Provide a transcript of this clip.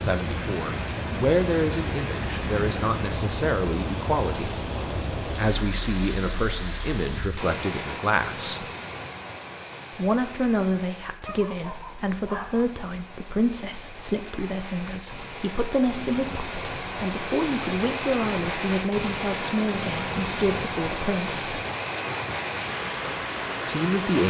74. Where there is an image, there is not necessarily equality, as we see in a person's image reflected in a glass. One after another they had to give in, and for the third time the princess slipped through their fingers. He put the nest in his pocket, and before you could wink your eyelid he had made himself small again and stood before the prince. Team of the